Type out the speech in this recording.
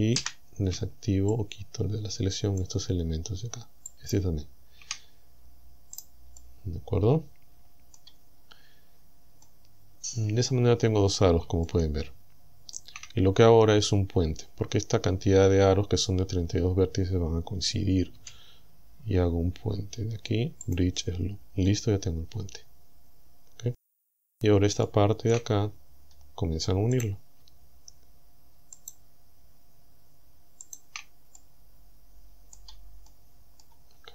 Y desactivo o quito de la selección estos elementos de acá. Este también. ¿De acuerdo? De esa manera tengo dos aros, como pueden ver. Y lo que hago ahora es un puente, porque esta cantidad de aros que son de 32 vértices van a coincidir. Y hago un puente de aquí, bridge loop. Listo, ya tengo el puente. ¿Okay? Y ahora esta parte de acá comienzan a unirlo.